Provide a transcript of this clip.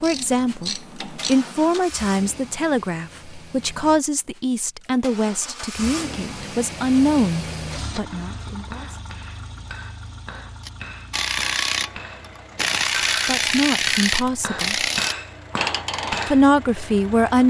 For example, in former times the telegraph, which causes the East and the West to communicate, was unknown, but not impossible. Phonography were unknown.